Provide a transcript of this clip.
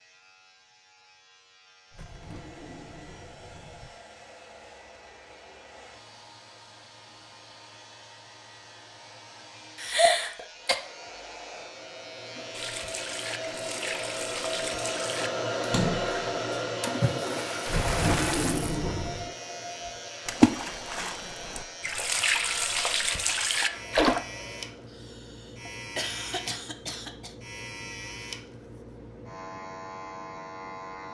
(no speech)